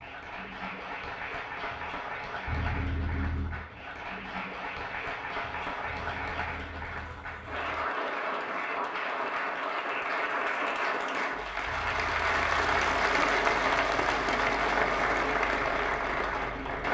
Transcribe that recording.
(no speech)